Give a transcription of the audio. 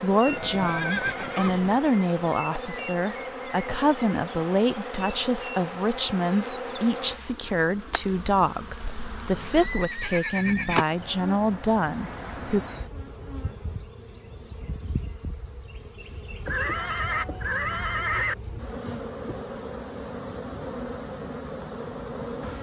Lord John, and another naval officer, a cousin of the late Duchess of Richmond's, each secured 2 dogs. The 5th was taken by General Dunn, who